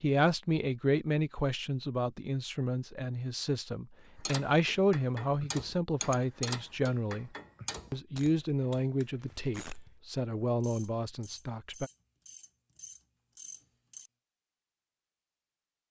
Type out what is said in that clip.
He asked me a great many questions about the instruments and his system, and I showed him how he could simplify things generally. Used in the language of the tape, said a well-known Boston stock specialist.